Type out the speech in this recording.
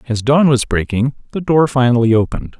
As dawn was breaking, the door finally opened.